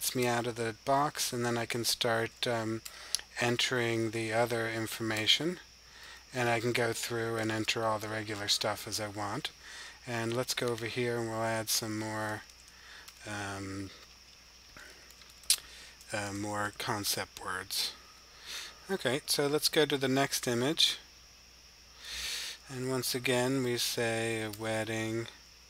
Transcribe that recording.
gets me out of the box, and then I can start entering the other information, and I can go through and enter all the regular stuff as I want. And let's go over here and we'll add some more more concept words. Okay, so let's go to the next image, and once again we say a wedding